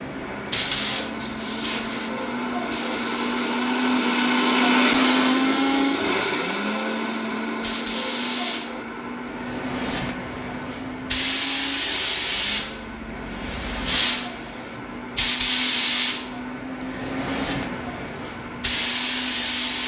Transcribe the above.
(no speech)